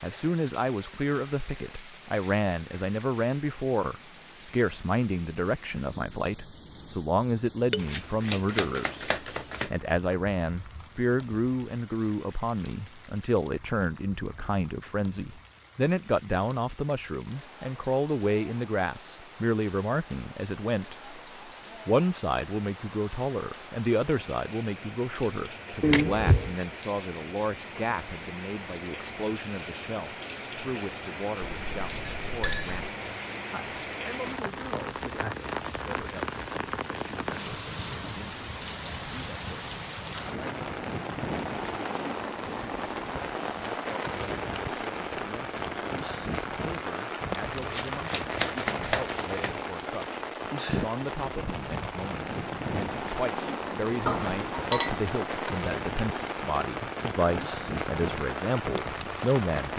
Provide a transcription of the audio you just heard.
As soon as I was clear of the thicket, I ran as I never ran before, scarce minding the direction of my flight, so long as it led me from the murderers. And as I ran, fear grew and grew upon me, until it turned into a kind of frenzy. Then it got down off the mushroom, and crawled away in the grass, merely remarking as it went, "One side will make you grow taller, and the other side will make you grow shorter." I took a glass and then saw that a large gap had been made by the explosion of the shell, through which the water was doused, pouring rapidly. "I'm a little girl," said Ethel, evidently pleased that she remembered what she had been through. "See that way. I like it there." The other half was immensely big. Silver, agile as a monkey, even without the wedge or crutch, was on the top of him next moment, and twice buried his knife up to the hilt in that defenseless body. Advice, that is for example, no man